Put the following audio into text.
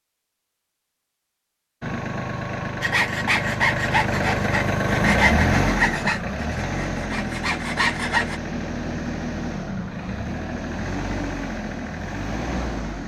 (no speech)